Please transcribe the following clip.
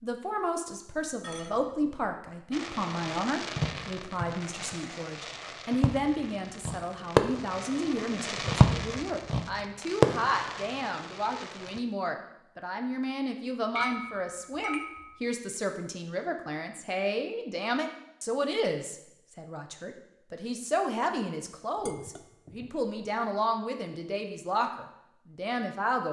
"The foremost is Percival of Oakley Park, I think, upon my honour," replied Mr. St. George, and he then began to settle how many thousands a year Mr. Percival would work. "I'm too hot damn to walk with you any more, but I'm your man if you've a mind for a swim. Here's the Serpentine River, Clarence. Hey, damn it." "So it is," said Rochford, "but he's so heavy in his clothes. He'd pull me down along with him to Davy's locker. Damn if I'll go